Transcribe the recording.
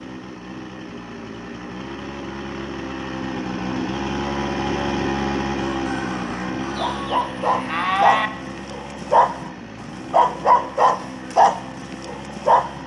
(no speech)